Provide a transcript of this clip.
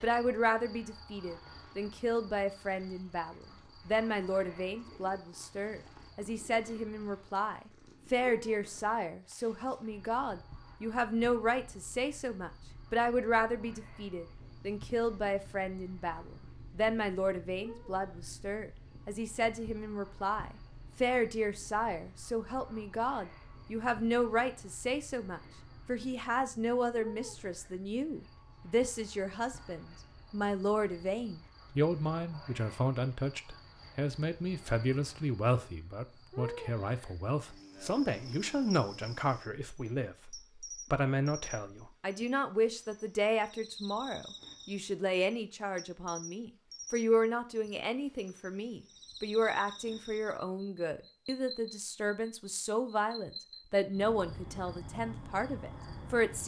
But I would rather be defeated than killed by a friend in battle. Then my Lord Yvain's blood was stirred, as he said to him in reply, Fair dear sire, so help me God, you have no right to say so much, but I would rather be defeated than killed by a friend in battle. Then my Lord Yvain's blood was stirred, as he said to him in reply, Fair dear sire, so help me God, you have no right to say so much, for he has no other mistress than you. This is your husband, my Lord Yvain. The old mine, which I found untouched, has made me fabulously wealthy, but what care I for wealth? Someday you shall know, John Carter, if we live. But I may not tell you. I do not wish that the day after tomorrow you should lay any charge upon me, for you are not doing anything for me, but you are acting for your own good. I knew that the disturbance was so violent that no one could tell the 10th part of it, for it